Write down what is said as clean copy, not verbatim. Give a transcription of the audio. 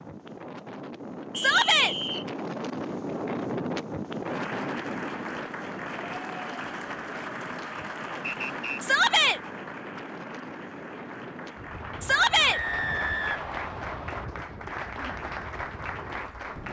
Stop it! Stop it! Stop it!